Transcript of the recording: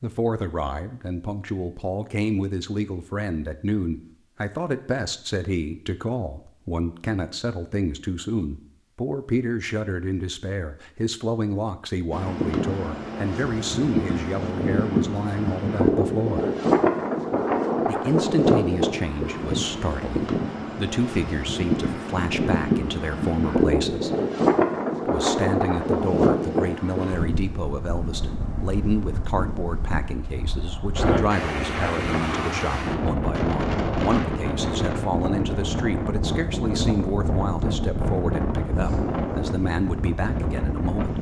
The fourth arrived, and punctual Paul came with his legal friend at noon. "I thought it best," said he, "to call. One cannot settle things too soon." Poor Peter shuddered in despair. His flowing locks he wildly tore, and very soon his yellow hair was lying all about the floor. The instantaneous change was startling. The two figures seemed to flash back into their former places. I was standing at the door of the great millinery depot of Elveston, laden with cardboard packing cases, which the driver was carrying into the shop one by one. One of the cases had fallen into the street, but it scarcely seemed worthwhile to step forward and pick it up, as the man would be back again in a moment.